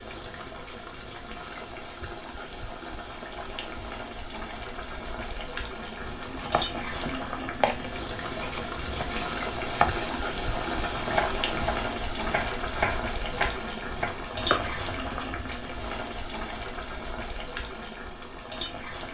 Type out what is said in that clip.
(no speech)